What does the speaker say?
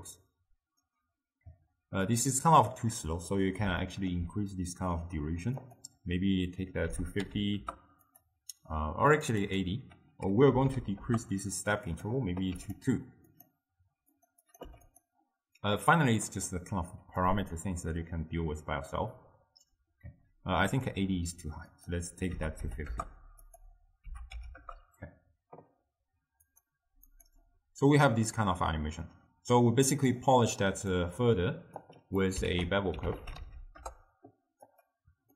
This is kind of too slow, so you can actually increase this kind of duration. Maybe take that to 50, or actually 80. Or we're going to decrease this step interval, maybe to 2. Finally, it's just the kind of parameter things that you can deal with by yourself. Okay. I think 80 is too high, so let's take that to 50. Okay. So we have this kind of animation. So we basically polish that further with a bevel curve.